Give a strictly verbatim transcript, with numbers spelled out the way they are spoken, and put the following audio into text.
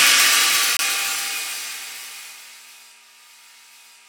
(no speech)